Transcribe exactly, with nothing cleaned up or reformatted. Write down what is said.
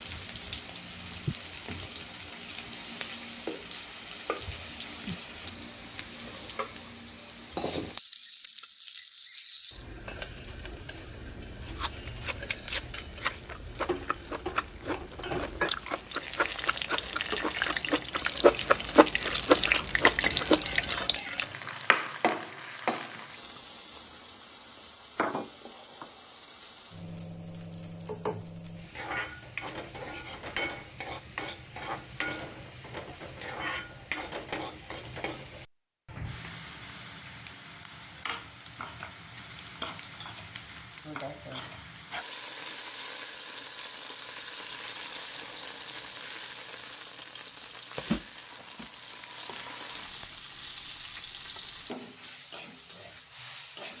(no speech)